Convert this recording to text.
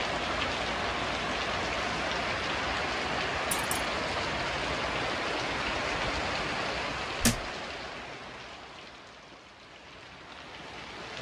(no speech)